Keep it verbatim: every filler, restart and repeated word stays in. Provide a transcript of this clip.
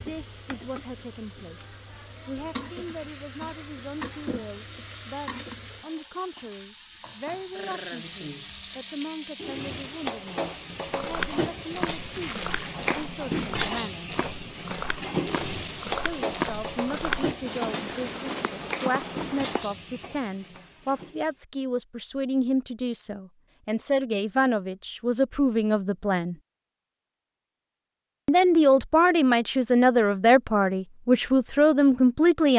This is what had taken place. We have seen that he was not of his own free will, but, on the contrary, very reluctantly, that the monk had tended the wounded man, and had been recommended to him in so strange a manner. Kill yourself not a week ago with this whisper to ask Snetkov to stand while Sviazhsky was persuading him to do so, and Sergey Ivanovitch was approving of the plan. And then the old party might choose another of their party, which would throw them completely